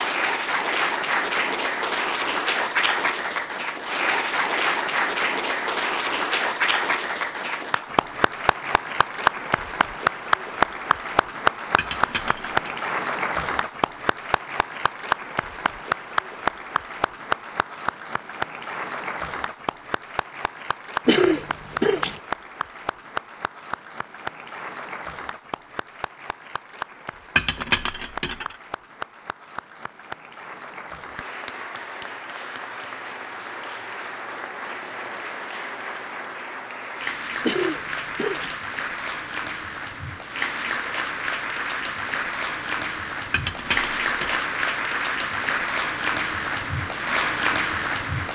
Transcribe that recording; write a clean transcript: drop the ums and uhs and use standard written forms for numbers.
(no speech)